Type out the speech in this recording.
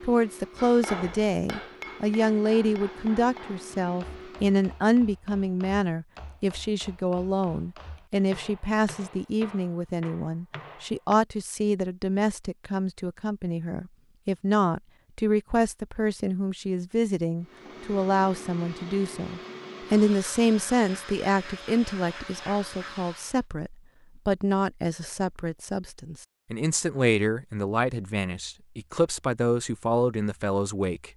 Towards the close of the day, a young lady would conduct herself in an unbecoming manner if she should go alone, and if she passes the evening with anyone, she ought to see that a domestic comes to accompany her, if not, to request the person whom she is visiting to allow someone to do so. And in the same sense, the act of intellect is also called separate, but not as a separate substance. An instant later, and the light had vanished, eclipsed by those who followed in the fellow's wake.